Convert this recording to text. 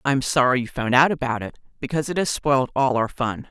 I'm sorry you found out about it, because it has spoiled all our fun.